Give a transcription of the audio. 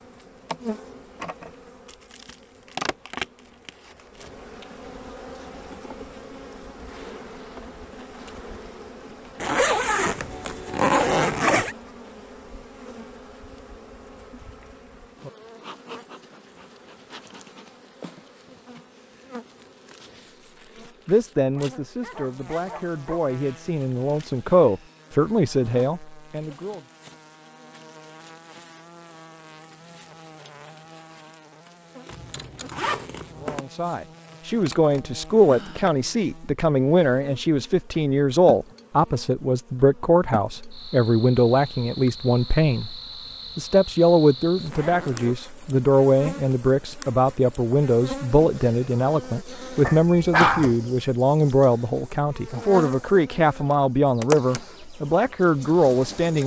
This, then, was the sister of the black-haired boy he had seen in the Lonesome Cove. "Certainly," said Hale, and the girl... alongside. She was going to school at the county seat the coming winter, and she was 15 years old. Opposite was the brick courthouse, every window lacking at least one pane. The steps yellow with dirt and tobacco juice, the doorway and the bricks about the upper windows bullet-dented and eloquent, with memories of the feud which had long embroiled the whole county. At the ford of a creek half a mile beyond the river, a black-haired girl was standing